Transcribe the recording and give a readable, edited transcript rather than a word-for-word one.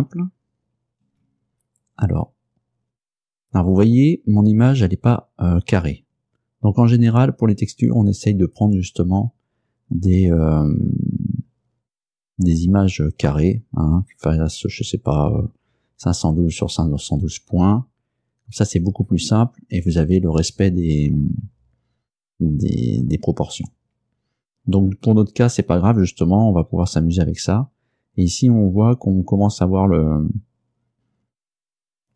Alors vous voyez, mon image, elle n'est pas carrée. Donc en général, pour les textures, on essaye de prendre justement des images carrées, hein, qui fassent, je sais pas, 512 sur 512 points. Ça, c'est beaucoup plus simple, et vous avez le respect des proportions. Donc pour notre cas, c'est pas grave, justement, on va pouvoir s'amuser avec ça. Et ici, on voit qu'on commence à voir